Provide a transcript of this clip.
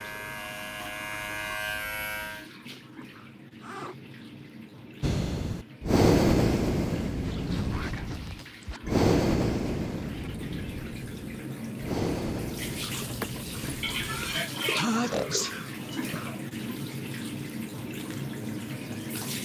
Turtles.